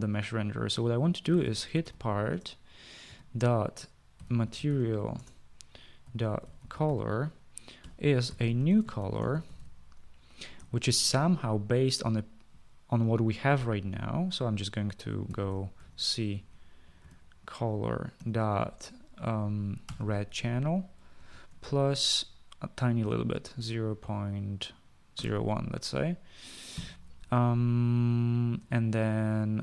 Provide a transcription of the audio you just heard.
the mesh renderer. So what I want to do is hit part dot material dot color is a new color which is somehow based on what we have right now. So I'm just going to go see color dot red channel plus a tiny little bit, 0.01, let's say, and then